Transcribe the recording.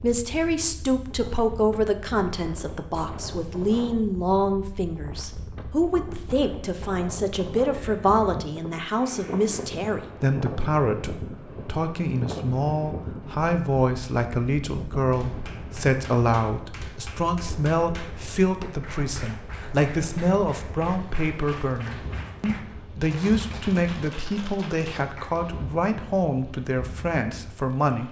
Miss Terry stooped to poke over the contents of the box with lean, long fingers. Who would think to find such a bit of frivolity in the house of Miss Terry? Then the parrot, talking in a small, high voice like a little girl, said aloud. A strong smell filled the prison, like the smell of brown paper burning. They used to make the people they had caught write home to their friends for money.